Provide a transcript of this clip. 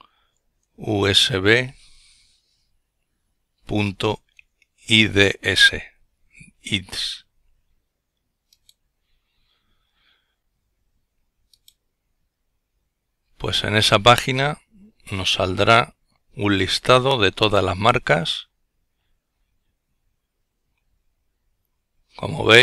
USB.IDS. Pues en esa página nos saldrá un listado de todas las marcas. Como veis,